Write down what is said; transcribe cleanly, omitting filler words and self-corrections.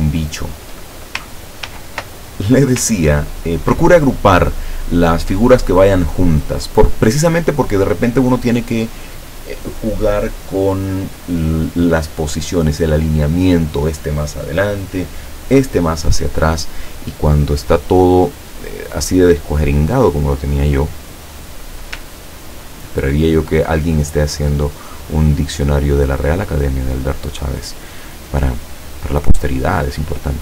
bicho. Le decía, procura agrupar las figuras que vayan juntas, precisamente porque de repente uno tiene que jugar con las posiciones, el alineamiento, este más adelante, este más hacia atrás, y cuando está todo así de descuajeringado como lo tenía yo, esperaría yo que alguien esté haciendo un diccionario de la Real Academia de Alberto Chávez para la posteridad. Es importante.